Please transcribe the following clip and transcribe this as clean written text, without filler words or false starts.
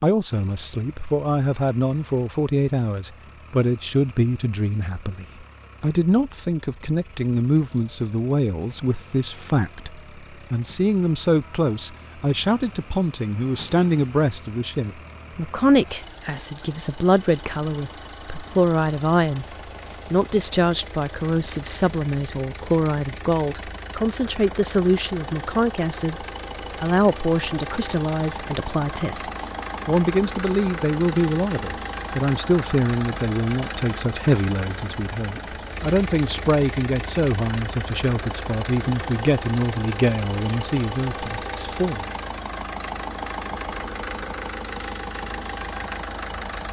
I also must sleep, for I have had none for 48 hours, but it should be to dream happily. I did not think of connecting the movements of the whales with this fact, and seeing them so close, I shouted to Ponting, who was standing abreast of the ship. Meconic acid gives a blood-red colour with perchloride of iron, not discharged by corrosive sublimate or chloride of gold. Concentrate the solution of meconic acid, allow a portion to crystallise and apply tests. One begins to believe they will be reliable, but I'm still fearing that they will not take such heavy loads as we'd hoped. I don't think spray can get so high in such a sheltered spot, even if we get a northerly gale when the sea is open. It's full.